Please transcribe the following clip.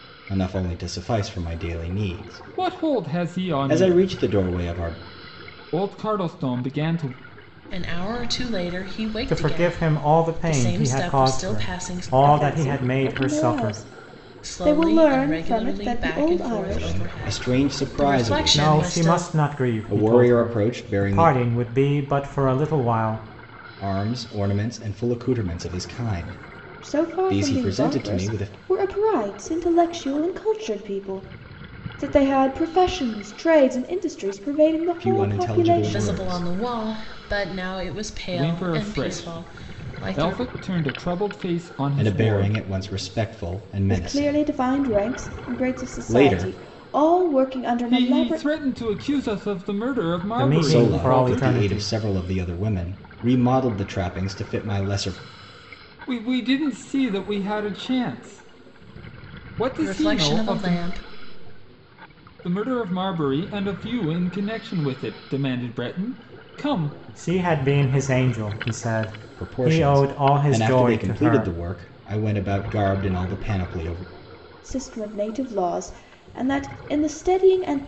enough only to suffice for my daily needs. What hold has he on you? As I reached the doorway of our... Old Cardlestone began to... An hour or two later, he waked again. To forgive him all the pain he had caused her, all that he had made her suffer. They will learn from it that the old Irish... A strange surprise. No, she must not grieve. A warrior approached, bearing... Parting would be but for a little while. Arms, ornaments, and full accoutrements of his kind. So far these he presented to me with a... were upright, intellectual, and cultured people. That they had professions, trades, and industries pervading the whole population. Visible on the wall, but now it was pale and peaceful. Like Elphick turned a troubled face on his and a bearing at once respectful and menacing. With clearly defined ranks and grades of society, all working under an elaborate... He threatened to accuse us of the murder of Marbury. Sola, with the aid of several of the other women, remodeled the trappings to fit my lesser... We didn't see that we had a chance. What does he know of the murder of Marbury and of you in connection with it? Demanded Breton. Come. She had been his angel, he said. He owed all his joy to her. And after they completed the work, I went about garbed in all the panoply of system of native laws, and that in the steadying and